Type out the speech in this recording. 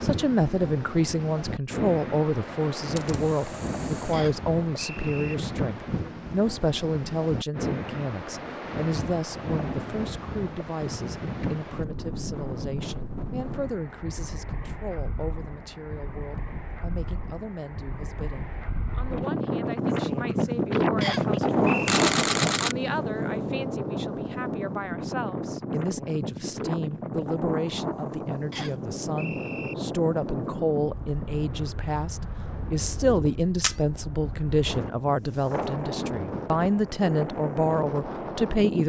Such a method of increasing one's control over the forces of the world requires only superior strength, no special intelligence in mechanics, and is thus one of the first crude devices in a primitive civilization. Man further increases his control over the material world by making other men do his bidding. On the one hand, I think she might say Victoria comes from me. On the other, I fancy we shall be happier by ourselves. In this age of steam, the liberation of the energy of the sun, stored up in coal in ages past, is still the indispensable condition of our developed industry. Bind the tenant or borrower to pay either